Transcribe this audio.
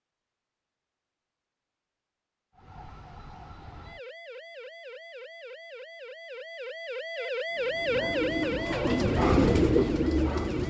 (no speech)